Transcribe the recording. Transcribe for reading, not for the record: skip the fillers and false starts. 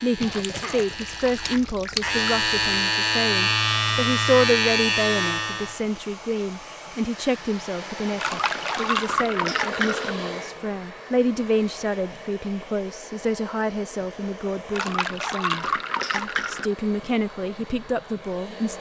Leaping to his feet, his first impulse was to rush upon his assailant, but he saw the ready bayonet of the sentry gleam, and he checked himself with an effort, for his assailant was Mr. Morris Frere. Lady Devine shuddered, creeping close, as though to hide herself in the broad bosom of her son. Stooping mechanically, he picked up the ball, and